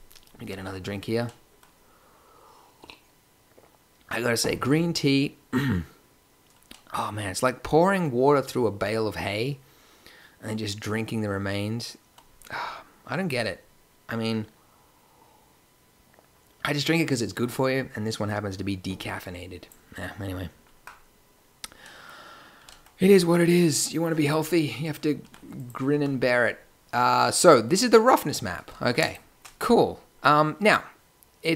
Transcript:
Get another drink here. I gotta say, green tea, oh man, it's like pouring water through a bale of hay and then just drinking the remains. I don't get it. I mean, I just drink it because it's good for you, and this one happens to be decaffeinated. Anyway. It is what it is. You want to be healthy, you have to grin and bear it. So, this is the roughness map. Okay, cool. Now,